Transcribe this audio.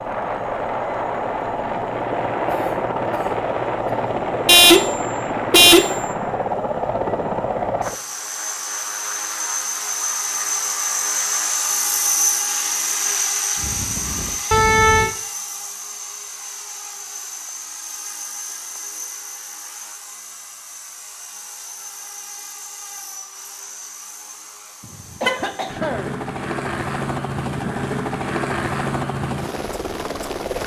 (no speech)